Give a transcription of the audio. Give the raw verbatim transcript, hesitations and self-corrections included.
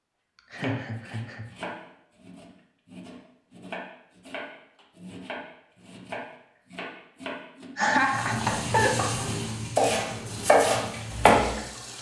(no speech)